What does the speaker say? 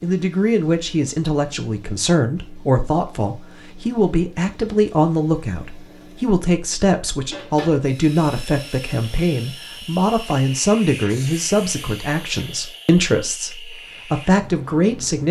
In the degree in which he is intellectually concerned or thoughtful, he will be actively on the lookout. He will take steps which, although they do not affect the campaign, modify in some degree his subsequent actions. Interests. A fact of great significance